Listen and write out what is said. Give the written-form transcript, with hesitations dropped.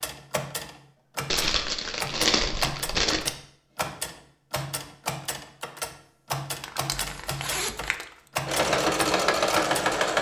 (no speech)